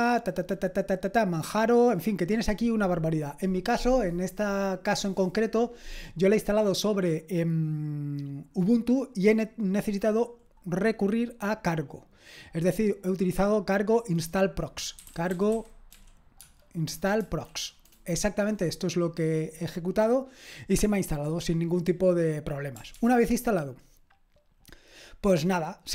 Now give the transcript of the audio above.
Manjaro, en fin, que tienes aquí una barbaridad. En mi caso, en este caso en concreto, yo la he instalado sobre Ubuntu y he necesitado recurrir a cargo. Es decir, he utilizado cargo install prox. Cargo install prox. Exactamente esto es lo que he ejecutado y se me ha instalado sin ningún tipo de problemas. Una vez instalado, pues nada.